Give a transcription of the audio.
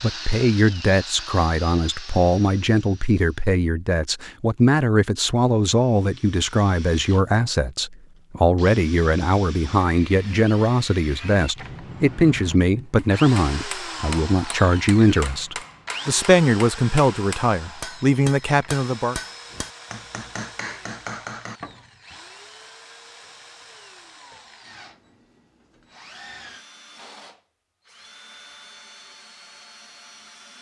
"But pay your debts," cried honest Paul, "my gentle Peter, pay your debts. What matter if it swallows all that you describe as your assets? Already you're an hour behind, yet generosity is best. It pinches me, but never mind. I will not charge you interest." The Spaniard was compelled to retire, leaving the captain of the bark.